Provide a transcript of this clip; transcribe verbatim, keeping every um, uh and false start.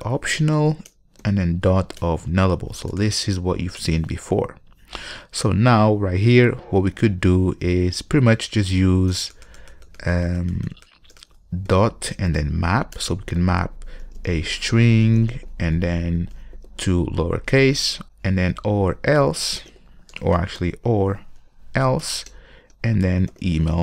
optional and then dot of nullable. So this is what you've seen before. So now right here, what we could do is pretty much just use um, dot and then map. So we can map a string and then to lowercase, and then or else, or actually or else, and then email